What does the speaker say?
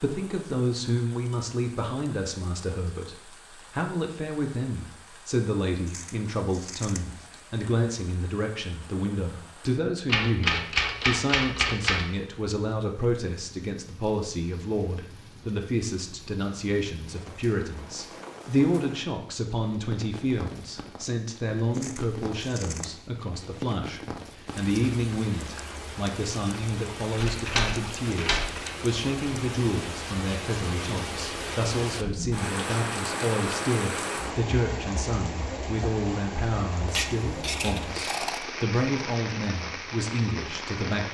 For think of those whom we must leave behind us, Master Herbert. How will it fare with them? Said the lady, in troubled tone, and glancing in the direction of the window. To those who knew him, his silence concerning it was a louder protest against the policy of Laud than the fiercest denunciations of the Puritans. The ordered shocks upon 20 fields sent their long purple shadows across the flush, and the evening wind, like the sighing that follows departed tears, was shaking the jewels from their feathery tops. Thus also sin and darkness follow still the church and sun with all their power and skill. The brave old man was English to the back.